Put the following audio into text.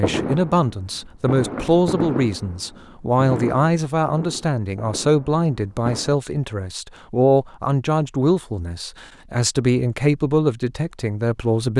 in abundance the most plausible reasons, while the eyes of our understanding are so blinded by self-interest or unjudged willfulness as to be incapable of detecting their plausibility.